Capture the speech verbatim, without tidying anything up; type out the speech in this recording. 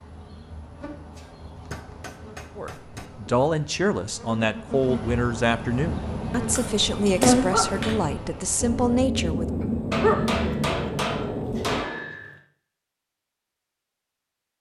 Dull and cheerless on that cold winter's afternoon. Not sufficiently express her delight at the simple nature with